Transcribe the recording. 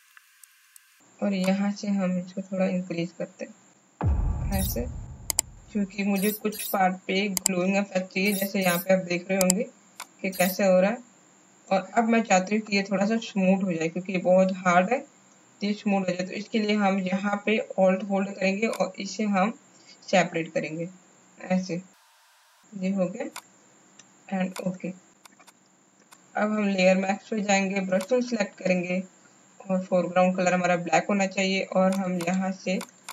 और यहाँ से हम इसको थोड़ा इंक्रीज करते हैं ऐसे, क्योंकि मुझे कुछ पार्ट पे ग्लोइंग इफेक्ट चाहिए, जैसे यहाँ पे आप देख रहे होंगे कि कैसे हो रहा है। और अब मैं चाहती हूँ कि ये थोड़ा सा स्मूथ हो जाए, क्योंकि ये बहुत हार्ड है, तो ये स्मूथ हो जाए। तो इसके लिए हम यहाँ पे ऑल्ट होल्ड करेंगे और इसे हम सेपरेट करेंगे ऐसे, ये हो गया एंड ओके। अब हम लेयर मैक्स पे जाएंगे, ब्रश टूल सेलेक्ट करेंगे और फोरग्राउंड कलर हमारा ब्लैक होना चाहिए और हम यहाँ से